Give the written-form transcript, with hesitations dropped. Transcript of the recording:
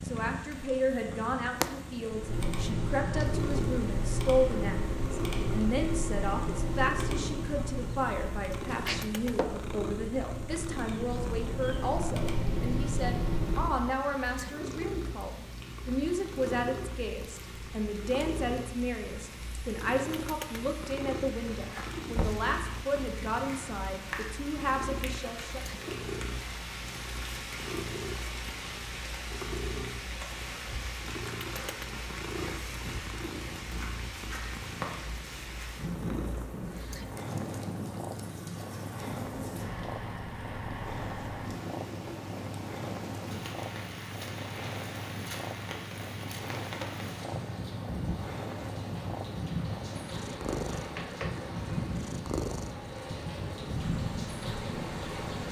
So after Peter had gone out to the fields, she crept up to his room and stole the napkins, and then set off as fast as she could to the fire by a path she knew of over the hill. This time World's Weight heard also, and he said, "Ah, now our master is really calling." The music was at its gayest, and the dance at its merriest, when Eisenkopf looked in at the window. When the last foot had got inside, the two halves of the shelf shut.